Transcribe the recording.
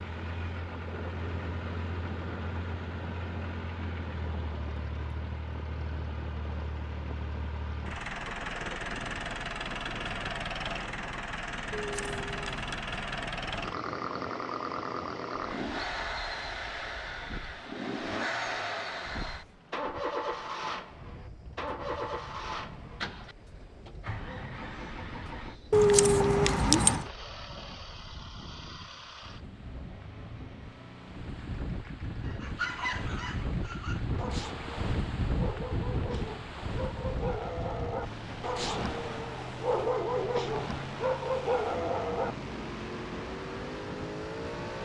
(no speech)